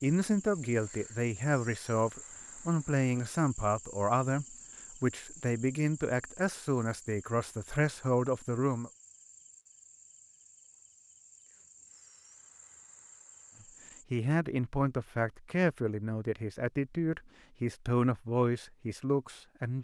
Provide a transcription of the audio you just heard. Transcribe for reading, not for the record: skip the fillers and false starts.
innocent or guilty, they have resolved on playing some part or other, which they begin to act as soon as they cross the threshold of the room. He had in point of fact carefully noted his attitude, his tone of voice, his looks, and